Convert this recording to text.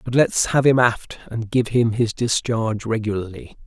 but let's have him aft and give him his discharge regularly.